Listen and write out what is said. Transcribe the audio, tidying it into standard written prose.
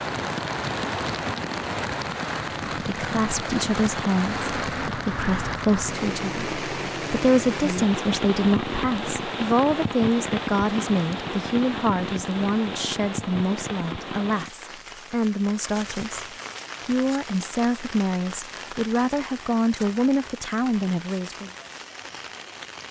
They clasped each other's hands. They pressed close to each other. But there was a distance which they did not pass. Of all the things that God has made, the human heart is the one which sheds the most light, alas, and the most darkness. Pure and seraphic Marius would rather have gone to a woman of the town than have raised her.